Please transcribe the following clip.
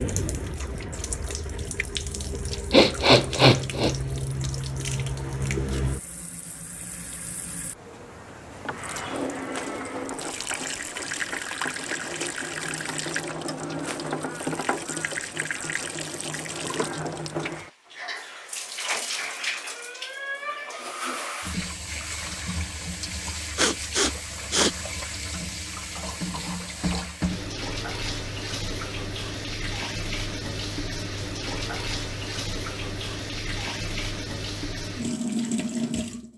(no speech)